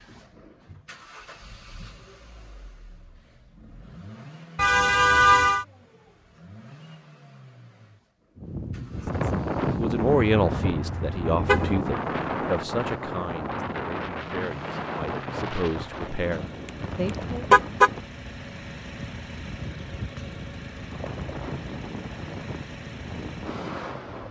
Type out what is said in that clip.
It was an oriental feast that he offered to them, and of such a kind as the Arabian fairies might be supposed to prepare.